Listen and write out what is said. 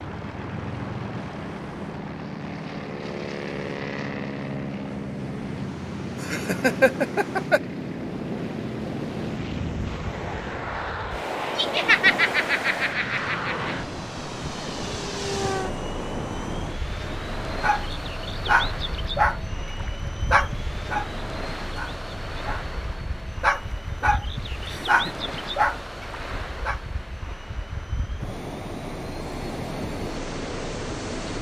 (no speech)